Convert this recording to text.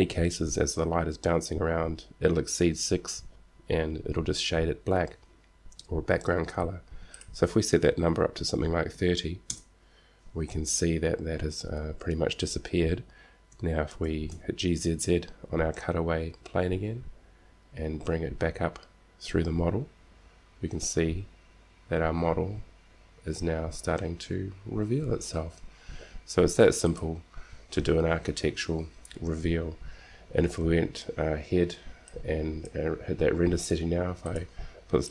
cases, as the light is bouncing around, it'll exceed 6 and it'll just shade it black or background color. So if we set that number up to something like 30, we can see that that has pretty much disappeared. Now if we hit GZZ on our cutaway plane again and bring it back up through the model, we can see that our model is now starting to reveal itself. So it's that simple to do an architectural reveal. And if we went ahead and hit that render setting now, if I